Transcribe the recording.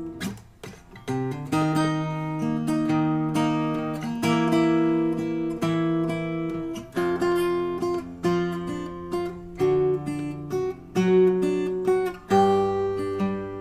(no speech)